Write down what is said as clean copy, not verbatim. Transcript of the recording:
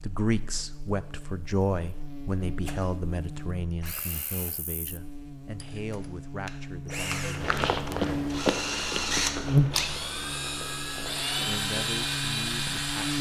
The Greeks wept for joy when they beheld the Mediterranean from the hills of Asia, and hailed with rapture the boundary of the world. Their endeavors to move the